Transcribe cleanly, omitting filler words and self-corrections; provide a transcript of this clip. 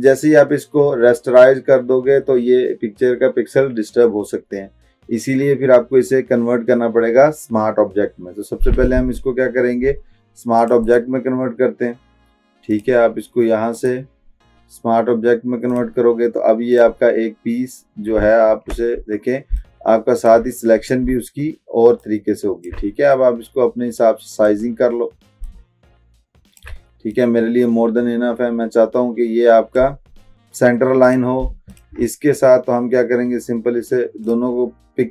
जैसे ही आप इसको रेस्टराइज कर दोगे तो ये पिक्चर का पिक्सल डिस्टर्ब हो सकते हैं, इसीलिए फिर आपको इसे कन्वर्ट करना पड़ेगा स्मार्ट ऑब्जेक्ट में। तो सबसे पहले हम इसको क्या करेंगे, स्मार्ट ऑब्जेक्ट में कन्वर्ट करते हैं। ठीक है, आप इसको यहाँ से स्मार्ट ऑब्जेक्ट में कन्वर्ट करोगे तो अब ये आपका एक पीस जो है आप उसे देखें, आपका साथ ही सिलेक्शन भी उसकी और तरीके से होगी। ठीक है, अब आप इसको अपने हिसाब से साइजिंग कर लो। ठीक है, मेरे लिए मोर देन इनफ है। मैं चाहता हूँ कि ये आपका सेंटर लाइन हो इसके साथ, तो हम क्या करेंगे, सिंपल इसे दोनों को